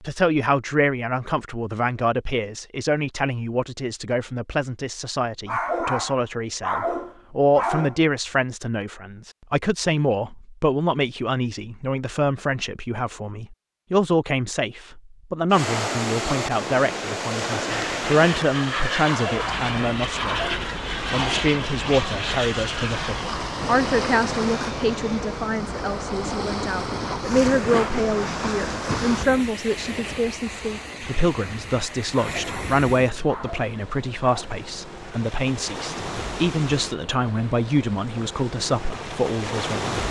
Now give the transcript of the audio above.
To tell you how dreary and uncomfortable the Vanguard appears is only telling you what it is to go from the pleasantest society to a solitary cell, or from the dearest friends to no friends. I could say more, but will not make you uneasy, knowing the firm friendship you have for me. Yours all came safe, but the numbering thing will point out directly upon his message. Parentum pertransivit anima nostra, when the stream of his water carried us to the thicket. Arthur cast a look of hatred and defiance at Elsie as he went out. It made her grow pale with fear, and tremble so that she could scarcely speak. The pilgrims, thus dislodged, ran away athwart the plain at a pretty fast pace, and the pain ceased, even just at the time when by Eudemon he was called to supper, for all was well.